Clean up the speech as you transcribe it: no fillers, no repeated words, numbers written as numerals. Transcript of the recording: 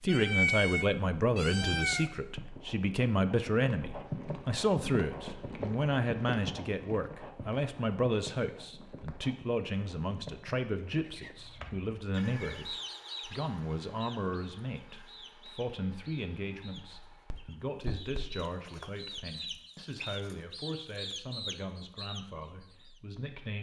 Fearing that I would let my brother into the secret, she became my bitter enemy. I saw through it, and when I had managed to get work, I left my brother's house and took lodgings amongst a tribe of gypsies who lived in the neighbourhood. Gunn was armourer's mate, fought in 3 engagements, and got his discharge without pension. This is how the aforesaid son of a gun's grandfather was nicknamed